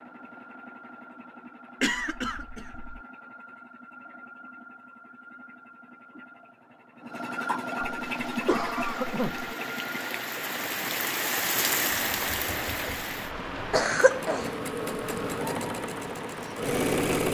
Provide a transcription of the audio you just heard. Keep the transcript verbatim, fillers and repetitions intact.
(no speech)